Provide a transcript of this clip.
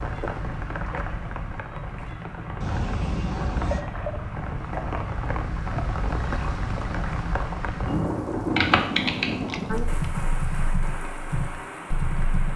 (no speech)